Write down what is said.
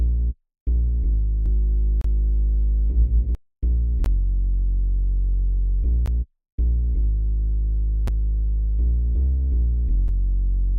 (no speech)